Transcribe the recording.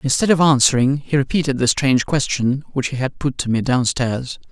Instead of answering, he repeated the strange question which he had put to me downstairs.